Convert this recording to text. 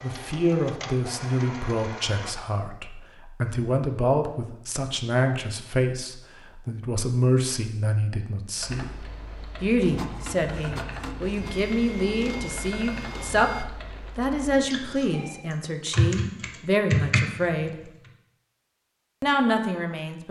The fear of this nearly broke Jack's heart, and he went about with such an anxious face that it was a mercy Nanny did not see. "Beauty," said he, "will you give me leave to see you sup?" "That is as you please," answered she, very much afraid. Now nothing remains